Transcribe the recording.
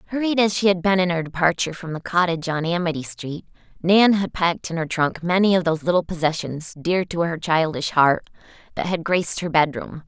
Hurried as she had been in her departure from the cottage on Amity Street, Nan had packed in her trunk many of those little possessions dear to her childish heart that had graced her bedroom.